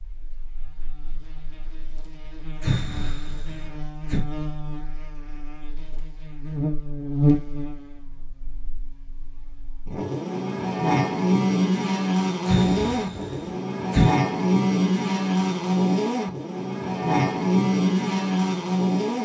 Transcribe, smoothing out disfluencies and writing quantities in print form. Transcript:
(no speech)